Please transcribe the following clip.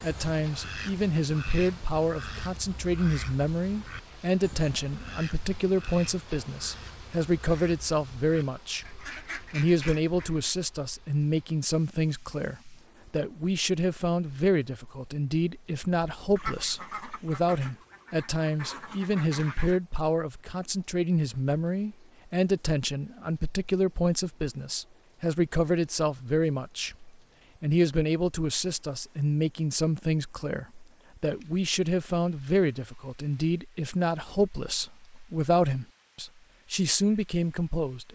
At times, even his impaired power of concentrating his memory and attention on particular points of business has recovered itself very much, and he has been able to assist us in making some things clear that we should have found very difficult indeed, if not hopeless, without him. At times, even his impaired power of concentrating his memory and attention on particular points of business has recovered itself very much, and he has been able to assist us in making some things clear that we should have found very difficult indeed, if not hopeless, without him. She soon became composed